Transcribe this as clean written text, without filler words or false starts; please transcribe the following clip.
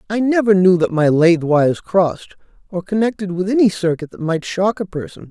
I never knew that my lathe wires crossed, or connected with any circuit that might shock a person.